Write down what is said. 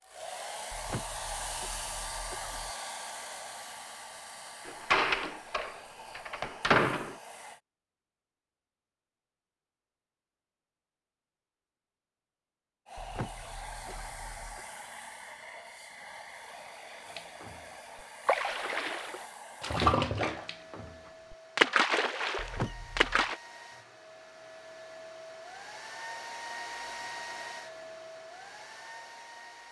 (no speech)